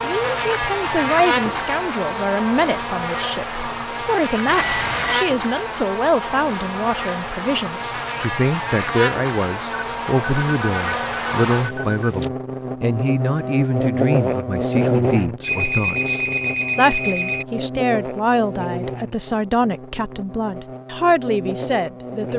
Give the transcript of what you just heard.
Maybe Pontarisian scoundrels are a menace on this ship. Or even that, she is none so well found in water and provisions. To think that there I was, opening the door, little by little, and he not even to dream of my secret deeds or thoughts. Lastly, he stared wild-eyed at the sardonic Captain Blood. Hardly be said that the